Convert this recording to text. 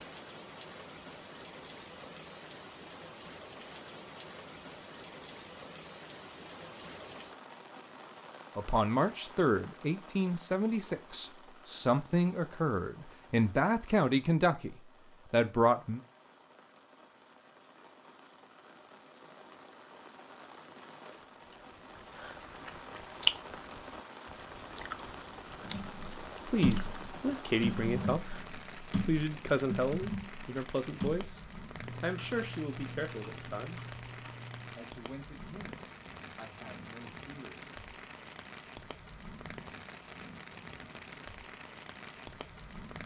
Upon March 3, 1876, something occurred in Bath County, Kentucky, that brought Please, let Katie bring it up, pleaded Cousin Helen in her pleasant voice. I am sure she will be careful this time. As to whence it came, I have no fear.